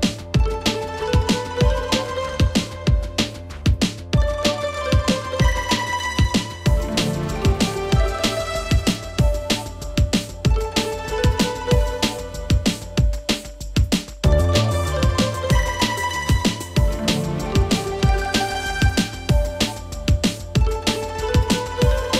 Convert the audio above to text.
(no speech)